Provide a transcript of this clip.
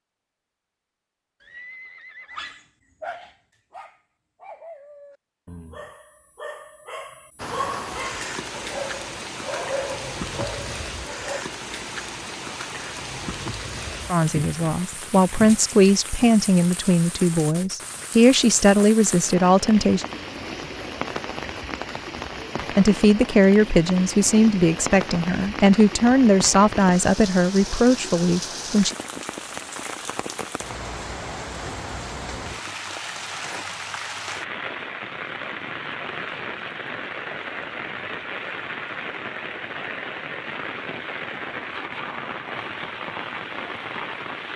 Phronsie was lost, while Prince squeezed, panting in between the two boys. Here she steadily resisted all temptation, and to feed the carrier pigeons who seemed to be expecting her, and who turned their soft eyes up at her reproachfully when she